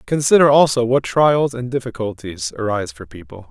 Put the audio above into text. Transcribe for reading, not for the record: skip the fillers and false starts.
Consider also what trials and difficulties arise for people.